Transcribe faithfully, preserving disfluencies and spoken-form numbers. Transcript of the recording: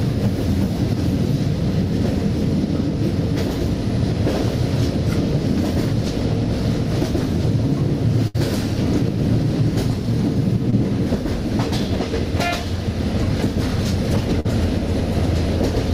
(no speech)